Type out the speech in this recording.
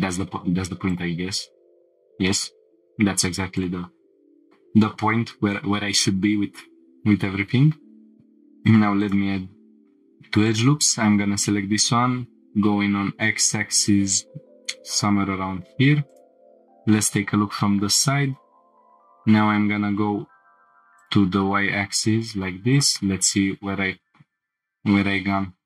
That's the point, I guess. Yes, that's exactly the point where I should be with everything. Now let me add 2 edge loops. I'm gonna select this one, going on x-axis somewhere around here. Let's take a look from the side. Now I'm gonna go to the y-axis like this. Let's see where I gone